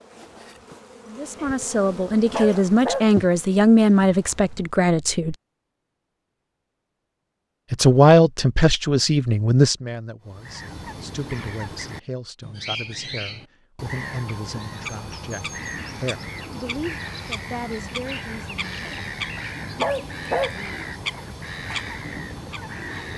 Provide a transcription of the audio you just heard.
This monosyllable indicated as much anger as the young man might have expected gratitude. It's a wild, tempestuous evening when this man that was, stooping to wipe some hailstones out of his hair with an end of his own trouser jacket. Hair. I believe that is very easy.